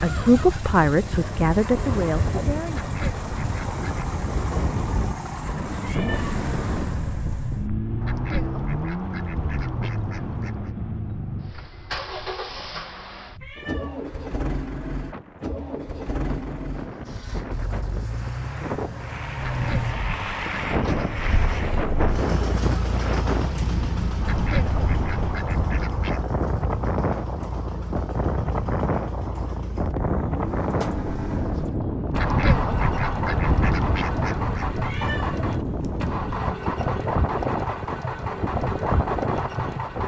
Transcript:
A group of pirates was gathered at the rail staring at them.